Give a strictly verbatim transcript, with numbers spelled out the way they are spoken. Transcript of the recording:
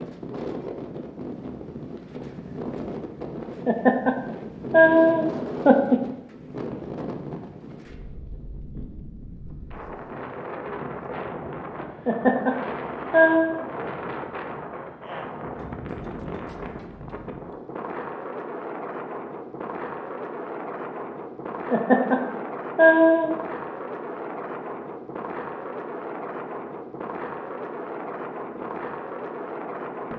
(no speech)